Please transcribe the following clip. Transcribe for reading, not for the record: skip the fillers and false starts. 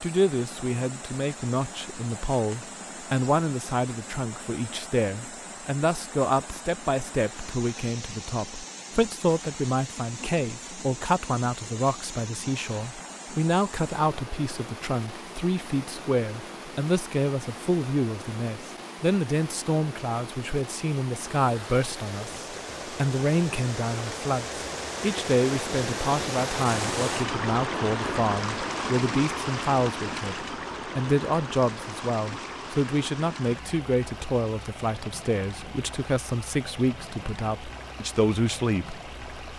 To do this, we had to make a notch in the pole and one in the side of the trunk for each stair, and thus go up step by step till we came to the top. Fritz thought that we might find a cave, or cut one out of the rocks by the seashore. We now cut out a piece of the trunk 3 feet square, and this gave us a full view of the nest. Then the dense storm clouds which we had seen in the sky burst on us, and the rain came down in floods. Each day we spent a part of our time at what we could now call the farm, where the beasts and fowls were kept, and did odd jobs as well, so that we should not make too great a toil of the flight of stairs, which took us some 6 weeks to put up. It's those who sleep.